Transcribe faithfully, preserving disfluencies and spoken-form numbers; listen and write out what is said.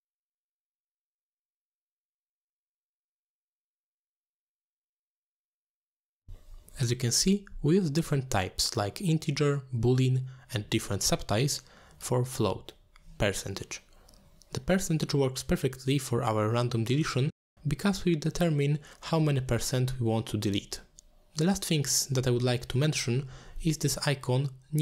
As you can see, we use different types like integer, boolean and different subtypes for float, percentage. The percentage works perfectly for our random deletion because we determine how many percent we want to delete. The last things that I would like to mention is this icon